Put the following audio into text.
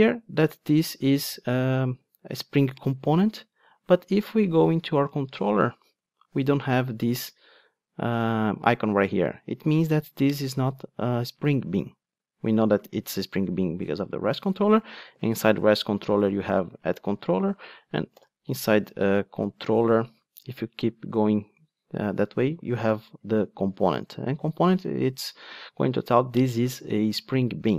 here that this is a Spring component, but if we go into our controller, we don't have this icon right here. It means that this is not a Spring Bean. We know that it's a Spring Bean because of the REST controller. Inside REST controller you have add controller, and inside controller, if you keep going that way, you have the component, and component, it's going to tell this is a Spring Bean.